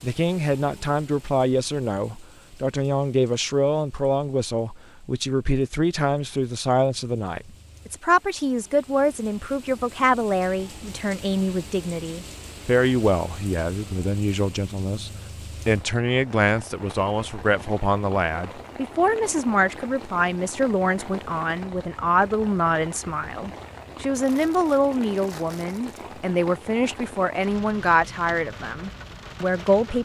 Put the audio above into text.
The king had not time to reply yes or no. D'Artagnan gave a shrill and prolonged whistle, which he repeated 3 times through the silence of the night. "It's proper to use good words and improve your vocabulary," returned Amy with dignity. "Fare you well," he added with unusual gentleness, and turning a glance that was almost regretful upon the lad. Before Mrs. March could reply, Mr. Lawrence went on with an odd little nod and smile. She was a nimble little needlewoman, and they were finished before anyone got tired of them. Wear gold